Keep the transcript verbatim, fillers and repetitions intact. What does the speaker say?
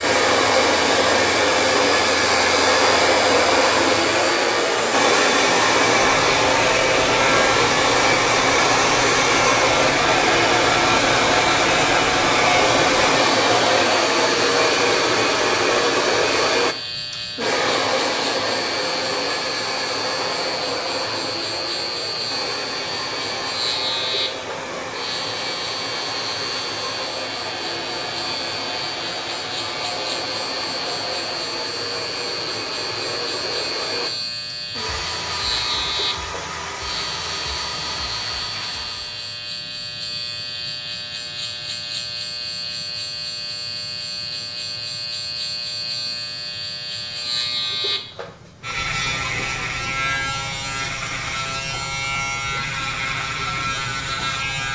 (no speech)